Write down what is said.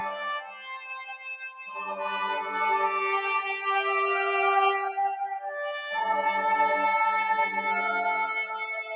(no speech)